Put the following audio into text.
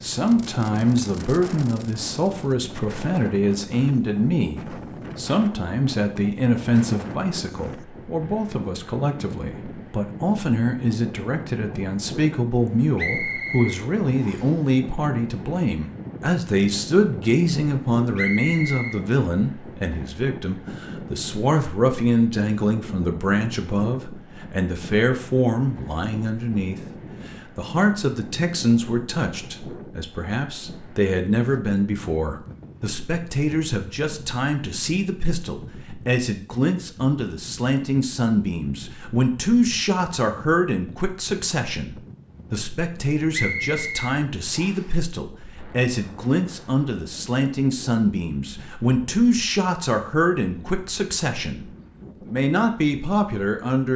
Sometimes the burden of this sulphurous profanity is aimed at me, sometimes at the inoffensive bicycle, or both of us collectively. But oftener is it directed at the unspeakable mule, who is really the only party to blame. As they stood gazing upon the remains of the villain and his victim, the swarth ruffian dangling from the branch above, and the fair form lying underneath, the hearts of the Texans were touched, as perhaps they had never been before. The spectators have just time to see the pistol as it glints under the slanting sunbeams, when 2 shots are heard in quick succession. The spectators have just time to see the pistol as it glints under the slanting sunbeams, when 2 shots are heard in quick succession. May not be popular under